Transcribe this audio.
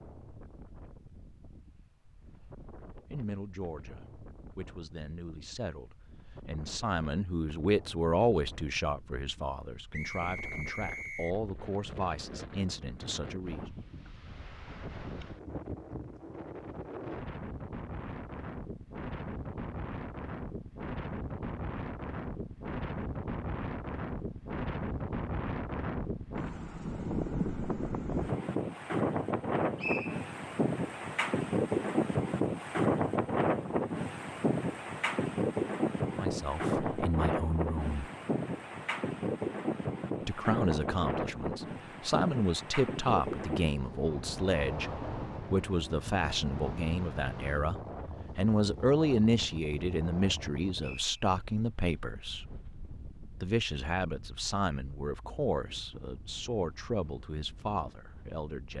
In Middle Georgia, which was then newly settled, and Simon, whose wits were always too sharp for his father's, contrived to contract all the coarse vices incident to such a region. In my own room. To crown his accomplishments, Simon was tip-top at the game of Old Sledge, which was the fashionable game of that era, and was early initiated in the mysteries of stocking the papers. The vicious habits of Simon were, of course, a sore trouble to his father, Elder J.